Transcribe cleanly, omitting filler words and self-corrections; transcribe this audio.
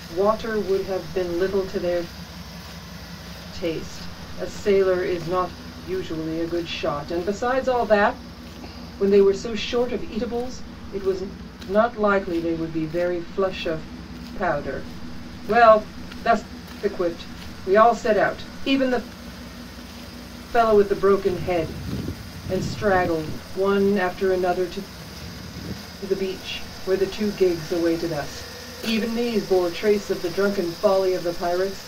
Water would have been little to their taste. A sailor is not usually a good shot, and besides all that, when they were so short of eatables, it was not likely they would be very flush of powder. Well, thus equipped, we all set out, even the fellow with the broken head, and straggled, one after another, to the beach, where the 2 gigs awaited us. Even these bore trace of the drunken folly of the pirates,